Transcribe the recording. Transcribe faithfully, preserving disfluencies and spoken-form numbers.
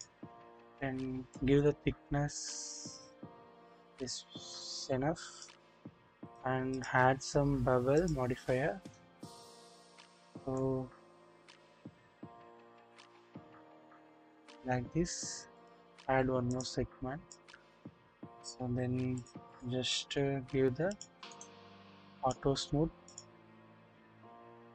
and give the thickness is enough, and add some bubble modifier. So like this, add one more segment. So then just uh, give the auto smooth